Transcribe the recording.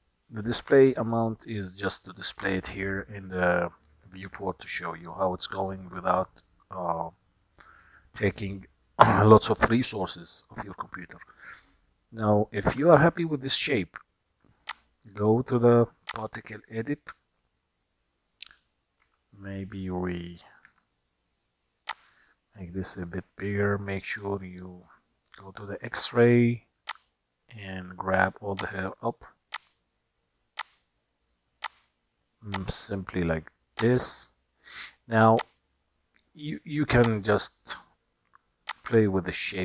The display amount is just to display it here in the viewport to show you how it's going without taking lots of resources of your computer. Now, if you are happy with this shape, go to the particle edit. Maybe we make this a bit bigger. Make sure you go to the X-ray and grab all the hair up. Simply like this. Now you can just play with the shape